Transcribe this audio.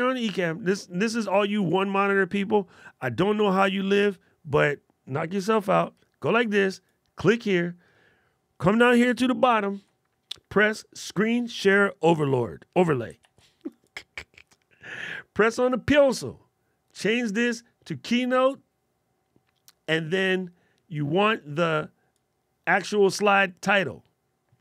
on Ecamm. This is all you one monitor people. I don't know how you live, but knock yourself out. Go like this. Click here. Come down here to the bottom. Press Screen Share Overlay. Press on the pencil. Change this to Keynote. And then you want the actual slide title.